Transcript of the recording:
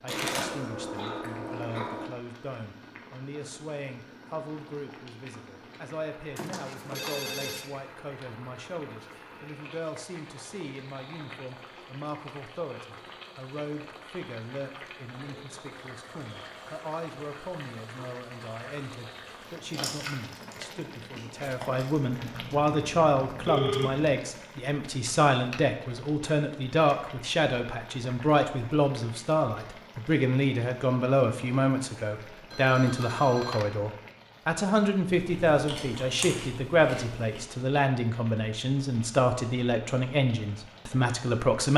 I could distinguish them from the blur of the closed dome. Only a swaying, huddled group was visible. As I appeared now with my gold-laced white coat over my shoulders, the little girl seemed to see in my uniform a mark of authority. A robed figure lurked in an inconspicuous corner. Her eyes were upon me as Noah and I entered, but she did not move. I stood before the terrified woman, while the child clung to my legs. The empty, silent deck was alternately dark with shadow patches and bright with blobs of starlight. The brigand leader had gone below a few moments ago, down into the hull corridor. At 150,000 feet, I shifted the gravity plates to the landing combinations and started the electronic engines. Mathematical approximation